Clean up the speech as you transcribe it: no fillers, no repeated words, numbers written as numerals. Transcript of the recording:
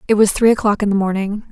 It was 3 o'clock in the morning.